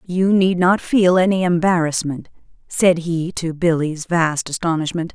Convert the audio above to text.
"You need not feel any embarrassment," said he to Billy's vast astonishment.